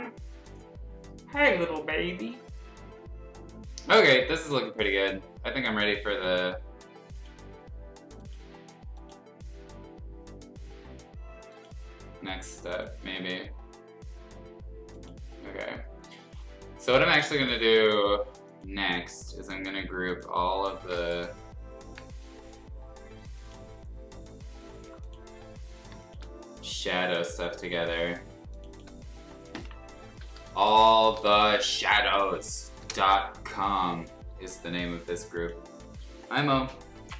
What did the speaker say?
Hey, little baby. Okay, this is looking pretty good. I think I'm ready for the... next step, maybe. Okay. So what I'm actually gonna do next is I'm gonna group all of the shadow stuff together. Alltheshadows.com is the name of this group. Hi, Mo.